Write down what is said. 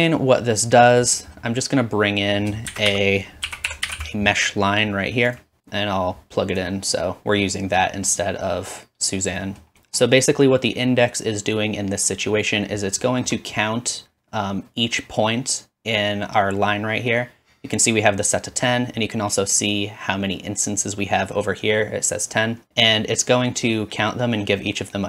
What this does, I'm just going to bring in a mesh line right here, and I'll plug it in. So we're using that instead of Suzanne. So basically what the index is doing in this situation is it's going to count each point in our line right here. You can see we have this set to 10, and you can also see how many instances we have over here. It says 10, and it's going to count them and give each of them a